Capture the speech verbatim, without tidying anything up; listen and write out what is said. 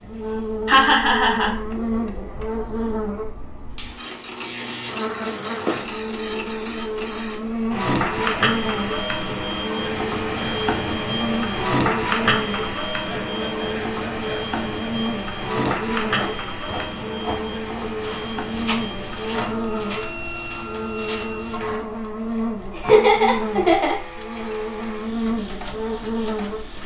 (no speech)